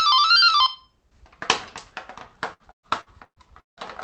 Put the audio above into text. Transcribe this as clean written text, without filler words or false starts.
(no speech)